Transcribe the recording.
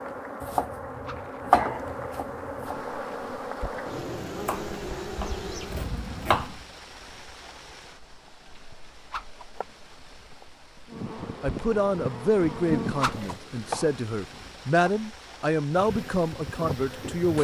I put on a very grave countenance and said to her, "Madam, I am now become a convert to your way."